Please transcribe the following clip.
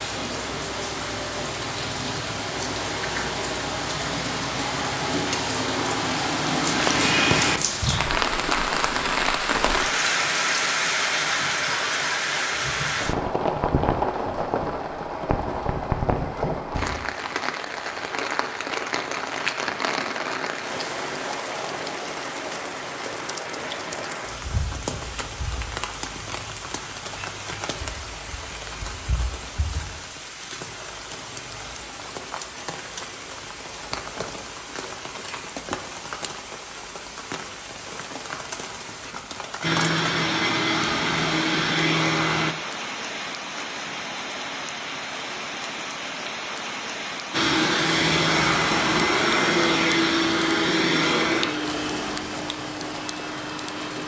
(no speech)